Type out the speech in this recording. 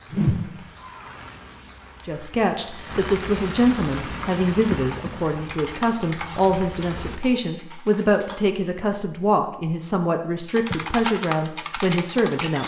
Jeff sketched that this little gentleman, having visited, according to his custom, all his domestic patients, was about to take his accustomed walk in his somewhat restricted pleasure grounds when his servant announced